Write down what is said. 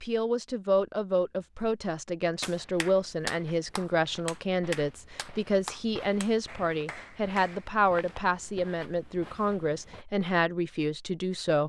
appeal was to vote a vote of protest against Mr. Wilson and his congressional candidates because he and his party had had the power to pass the amendment through Congress and had refused to do so.